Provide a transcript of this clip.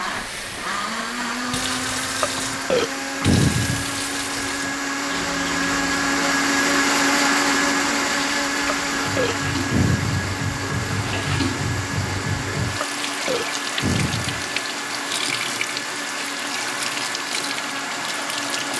(no speech)